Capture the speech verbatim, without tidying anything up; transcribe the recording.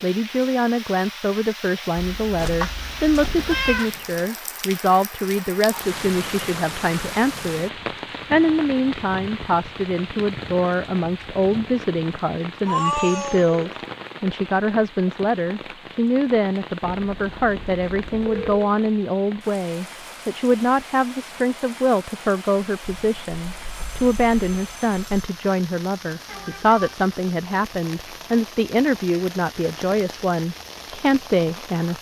Lady Juliana glanced over the first line of the letter, then looked at the signature, resolved to read the rest as soon as she should have time to answer it, and in the meantime tossed it into a drawer amongst old visiting cards and unpaid bills. When she got her husband's letter, she knew then at the bottom of her heart that everything would go on in the old way, that she would not have the strength of will to forego her position, to abandon her son, and to join her lover. She saw that something had happened, and that the interview would not be a joyous one. "Can't they?" Anna